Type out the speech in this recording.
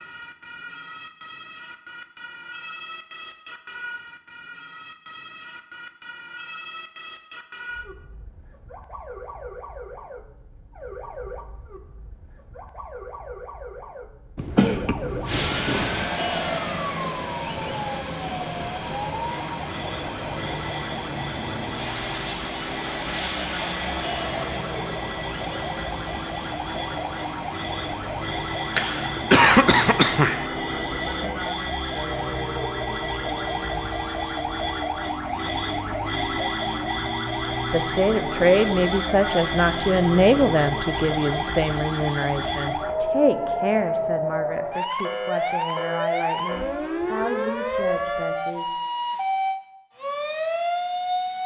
The state of trade may be such as not to enable them to give you the same remuneration. "Take care," said Margaret, her cheek flushing and her eye lightening. "How you judge, Bessy!"